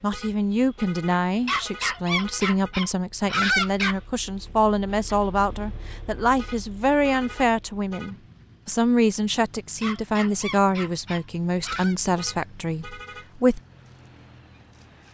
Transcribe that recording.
"Not even you can deny," she exclaimed, sitting up in some excitement and letting her cushions fall in a mess all about her, "that life is very unfair to women." For some reason Shattuck seemed to find the cigar he was smoking most unsatisfactory.